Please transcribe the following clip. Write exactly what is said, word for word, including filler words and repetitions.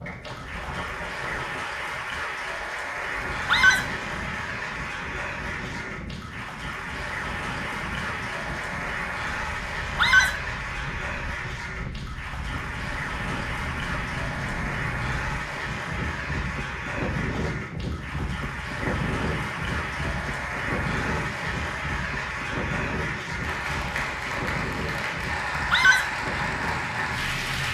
(no speech)